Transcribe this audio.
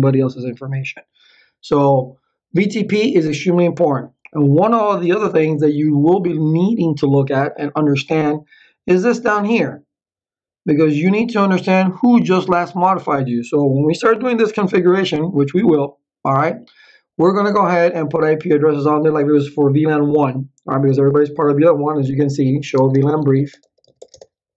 somebody else's information. So VTP is extremely important. And one of the other things that you will be needing to look at and understand is this down here, because you need to understand who just last modified you. So when we start doing this configuration, which we will, all right, we're going to go ahead and put IP addresses on there like it was for VLAN 1, all right, because everybody's part of VLAN 1, as you can see, show VLAN brief.